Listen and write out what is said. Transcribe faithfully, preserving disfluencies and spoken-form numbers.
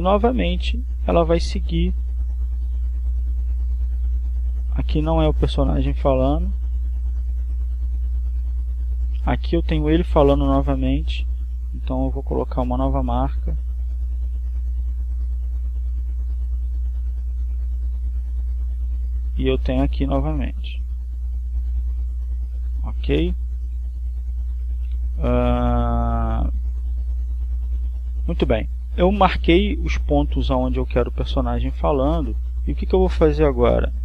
Novamente, ela vai seguir. Aqui não é o personagem falando. Aqui eu tenho ele falando novamente. Então eu vou colocar uma nova marca. E eu tenho aqui novamente. Ok? Uh, muito bem. Eu marquei os pontos onde eu quero o personagem falando. E o que, que eu vou fazer agora?